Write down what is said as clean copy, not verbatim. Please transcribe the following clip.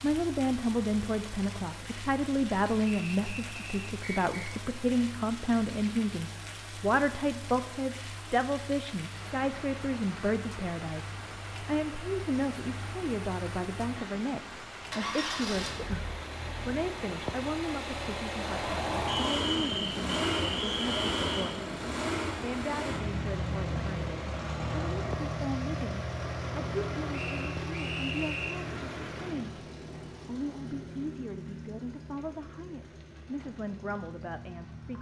My little band tumbled in towards 10 o'clock, excitedly babbling a mess of statistics about reciprocating compound engines and watertight bulkheads, devilfish and skyscrapers and birds of paradise. I am pleased to note that you carry your daughter by the back of her neck, as if she were a kitten. When I had finished, I warmed them up with cookies and hot chocolate, and I really continued before. They undoubtedly enjoyed the more behind it. I will look at this down living. I'll keep doing it and be as happy as the same. Only it will be easier to be good and to follow the Hyatts. Mrs. Lynde grumbled about Anne's